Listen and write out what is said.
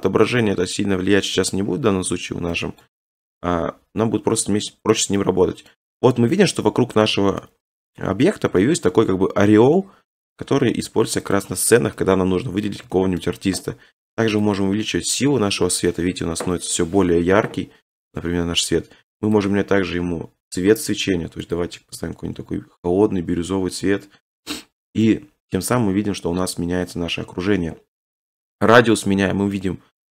отображение это сильно влиять сейчас не будет в данном случае в нашем. Нам будет просто проще с ним работать. Вот мы видим, что вокруг нашего объекта появился такой как бы ореол, который используется как раз на сценах, когда нам нужно выделить какого-нибудь артиста. Также мы можем увеличивать силу нашего света. Видите, у нас становится все более яркий, например, наш свет. Мы можем менять также ему цвет свечения. То есть давайте поставим какой-нибудь такой холодный бирюзовый цвет. И тем самым мы видим, что у нас меняется наше окружение. Радиус меняем. Мы видим